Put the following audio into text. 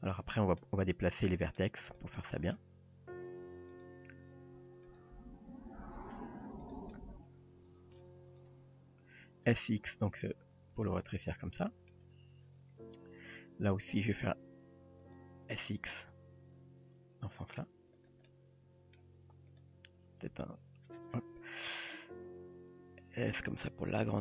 Alors après on va déplacer les vertex pour faire ça bien. SX donc pour le rétrécir comme ça. Là aussi je vais faire SX dans ce sens là. Peut-être un hop. S comme ça pour l'agrandir.